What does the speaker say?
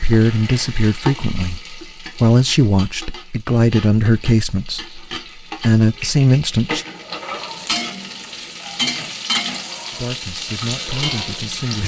appeared and disappeared frequently, while as she watched, it glided under her casements, and at the same instant darkness was not permitted to distinguish